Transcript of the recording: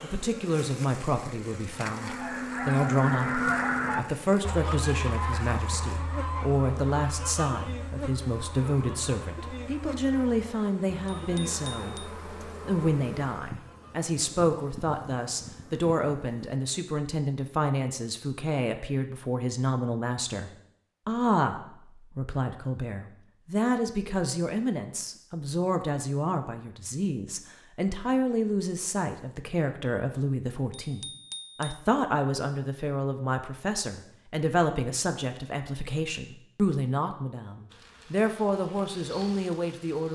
The particulars of my property will be found. They are drawn up at the first requisition of His Majesty, or at the last sigh of His most devoted servant. People generally find they have been so when they die. As he spoke or thought thus, the door opened, and the Superintendent of Finances, Fouquet, appeared before his nominal master. "Ah," replied Colbert, "that is because your Eminence, absorbed as you are by your disease, entirely loses sight of the character of Louis XIV. I thought I was under the ferule of my professor, and developing a subject of amplification. Truly not, madame. Therefore the horses only await the order